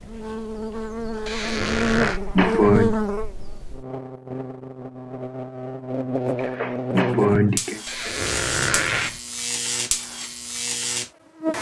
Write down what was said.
Di